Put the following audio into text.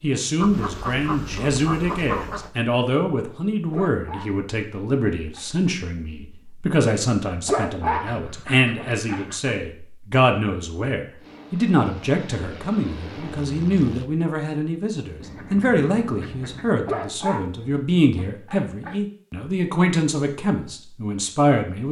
He assumed his grand Jesuitic airs, and although with honeyed word he would take the liberty of censuring me, because I sometimes spent a night out, and, as he would say, God knows where, he did not object to her coming here, because he knew that we never had any visitors, and very likely he has heard through the servant of your being here every evening. The acquaintance of a chemist, who inspired me